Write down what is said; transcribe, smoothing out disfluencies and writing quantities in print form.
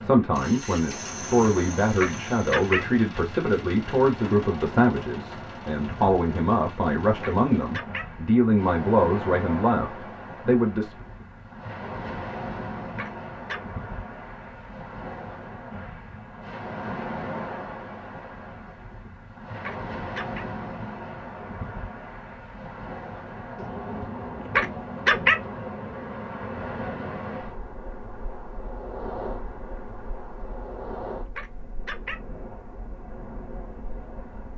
Sometimes, when its sorely battered shadow retreated precipitately towards the group of the savages, and following him up, I rushed among them, dealing my blows right and left, they would